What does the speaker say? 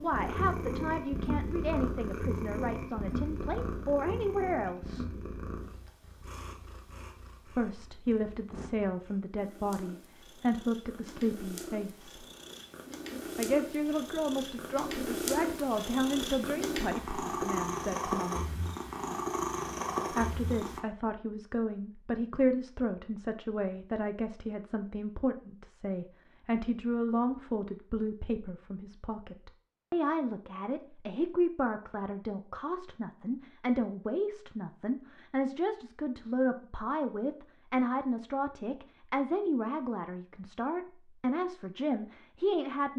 Why, half the time you can't read anything a prisoner writes on a tin plate or anywhere else. First, he lifted the sail from the dead body and looked at the sleeping face. I guess your little girl must have dropped this rag doll down into the drain pipe, the man said to Mama. After this, I thought he was going, but he cleared his throat in such a way that I guessed he had something important to say, and he drew a long folded blue paper from his pocket. The way I look at it, a hickory bark ladder don't cost nothing, and don't waste nothing, and it's just as good to load up a pie with, and hide in a straw tick, as any rag ladder you can start. And as for Jim, he ain't had